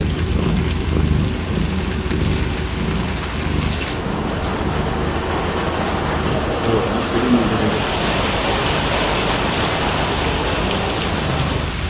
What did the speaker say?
Oh,